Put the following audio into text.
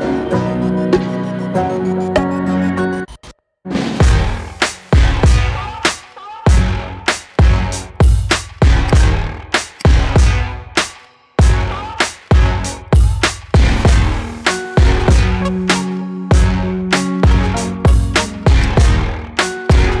(no speech)